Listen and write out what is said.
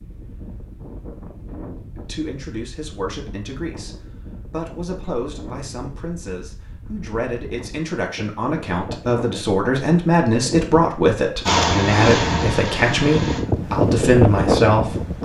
to introduce his worship into Greece, but was opposed by some princes who dreaded its introduction on account of the disorders and madness it brought with it. And added, if they catch me, I'll defend myself.